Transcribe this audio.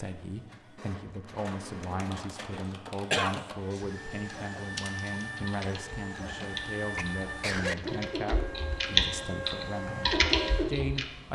said he, and he looked almost sublime as he stood on the cold granite floor with a penny candle in one hand and rather scanty shirt tails and red flannel nightcap and a stem-foot Rembrandt. Jade,